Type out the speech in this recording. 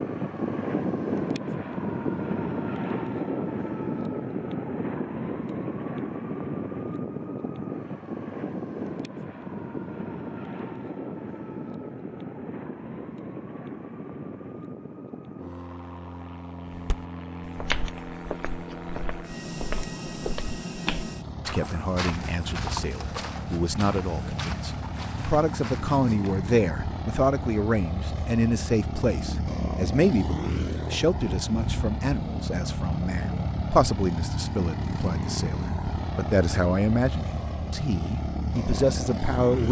Captain Harding answered the sailor, who was not at all convinced. The products of the colony were there, methodically arranged, and in a safe place, as may be believed, sheltered as much from animals as from man. "Possibly, Mr. Spilett," replied the sailor, "but that is how I imagine him. He possesses a power